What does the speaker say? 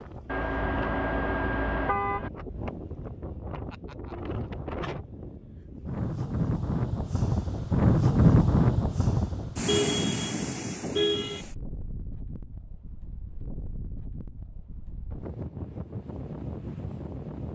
(no speech)